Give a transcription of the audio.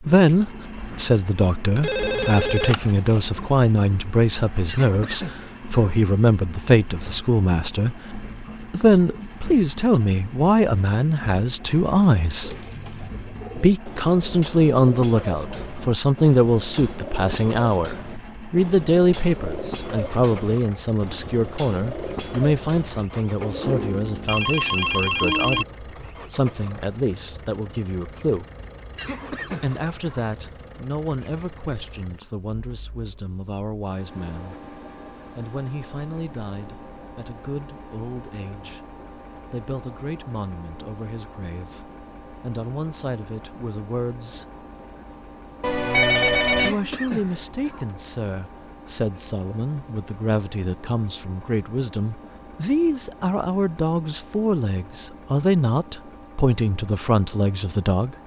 "Then," said the doctor, after taking a dose of quinine to brace up his nerves, for he remembered the fate of the schoolmaster, "then please tell me why a man has 2 eyes." "Be constantly on the lookout for something that will suit the passing hour. Read the daily papers, and probably in some obscure corner you may find something that will serve you as a foundation for a good article. Something, at least, that will give you a clue." And after that, no one ever questioned the wondrous wisdom of our wise man. And when he finally died, at a good old age, they built a great monument over his grave, and on one side of it were the words, "You are surely mistaken, sir," said Solomon, with the gravity that comes from great wisdom. "These are our dog's forelegs, are they not?" pointing to the front legs of the dog.